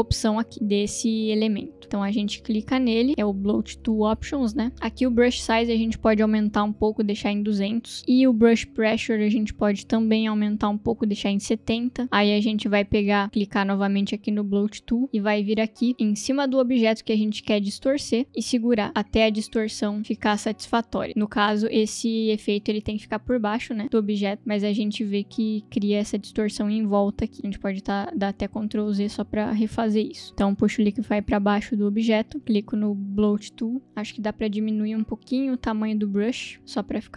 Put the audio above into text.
opção aqui desse elemento. Então a gente clica nele, é o Bloat to Options, né? Aqui o Brush Size a gente pode aumentar um pouco, deixar em 200. E o Brush Pressure a gente pode também aumentar um pouco, deixar em 70. Aí a gente vai clicar novamente aqui no Bloat Tool e vai vir aqui em cima do objeto que a gente quer distorcer e segurar até a distorção ficar satisfatória. No caso, esse efeito ele tem que ficar por baixo, né, do objeto, mas a gente vê que cria essa distorção em volta aqui. A gente pode dar até Ctrl Z só para refazer isso. Então puxo o Liquify para baixo do objeto, clico no Bloat Tool, acho que dá para diminuir um pouquinho o tamanho do brush, só para ficar